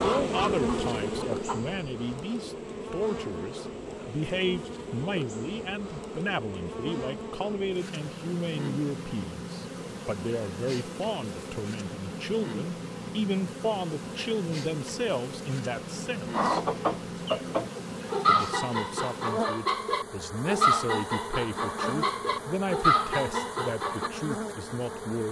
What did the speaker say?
other types of humanity, these torturers behaved mildly and benevolently like cultivated and humane Europeans. But they are very fond of tormenting children, even fond of children themselves in that sense. If the sum of suffering for which was necessary to pay for truth, then I protest that the truth is not worth